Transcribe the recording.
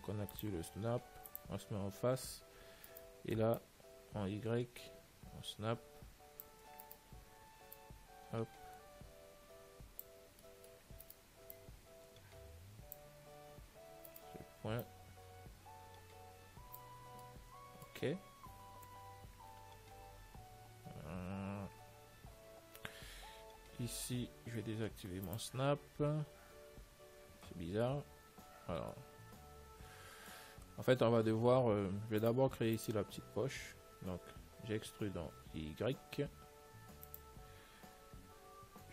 on active le snap, on se met en face, et là en Y, on snap, hop, ce point, ok, ici je vais désactiver mon snap, c'est bizarre. Alors en fait on va devoir, je vais d'abord créer ici la petite poche, donc j'extrude en Y,